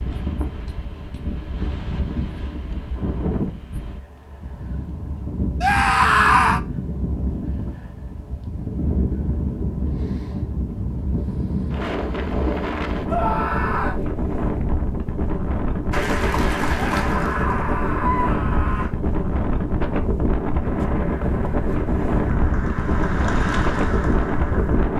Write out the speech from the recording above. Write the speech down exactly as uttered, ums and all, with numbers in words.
(no speech)